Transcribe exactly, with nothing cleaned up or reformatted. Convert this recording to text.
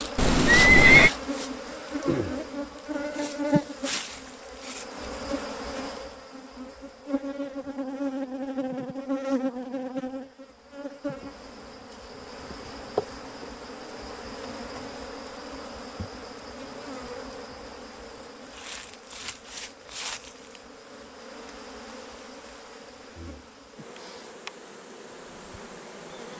(no speech)